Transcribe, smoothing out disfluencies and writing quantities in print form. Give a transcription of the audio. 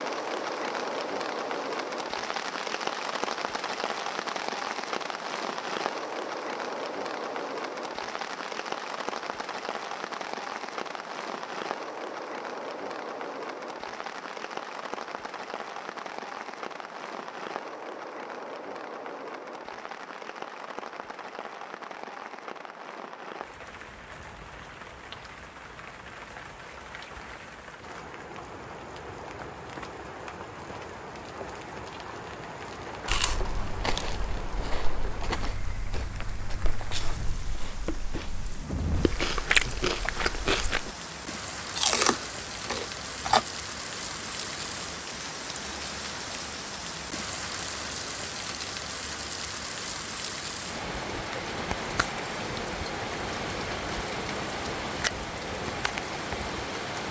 (no speech)